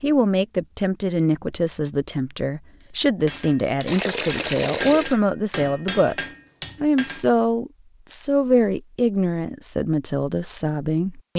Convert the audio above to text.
He will make the tempted iniquitous as the tempter, should this seem to add interest to the tale or promote the sale of the book. I am so very ignorant, said Matilda, sobbing.